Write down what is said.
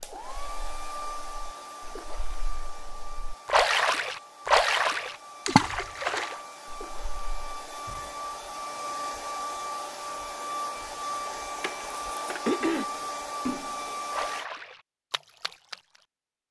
(no speech)